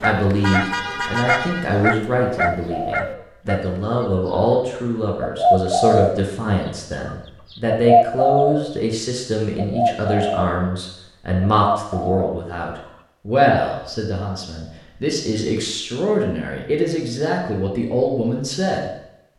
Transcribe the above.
I believe, and I think I was right in believing, that the love of all true lovers was a sort of defiance then, that they closed a system in each other's arms and mocked the world without. "Well," said the huntsman, "this is extraordinary. It is exactly what the old woman said."